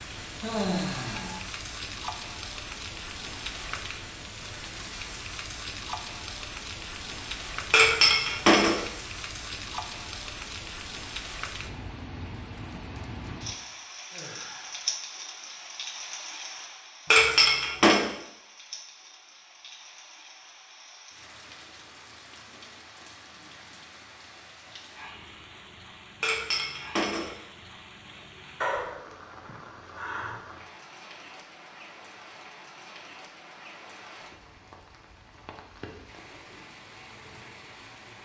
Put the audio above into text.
(no speech)